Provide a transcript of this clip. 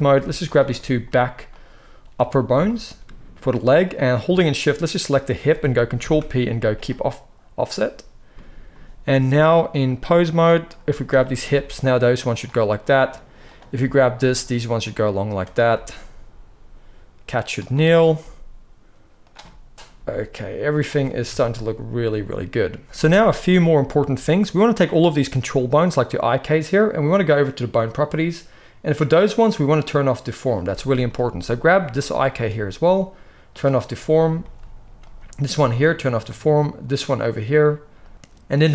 mode, let's just grab these two back upper bones for the leg, and holding in shift, let's just select the hip and go Control P and go keep offset. And now in pose mode, if we grab these hips, now those ones should go like that. If you grab this, these ones should go along like that. Cat should kneel. Okay, everything is starting to look really, really good. So now a few more important things. We want to take all of these control bones, like the IKs here, and we want to go over to the bone properties. And for those ones, we want to turn off deform. That's really important. So grab this IK here as well, turn off deform. This one here, turn off deform. This one over here. And then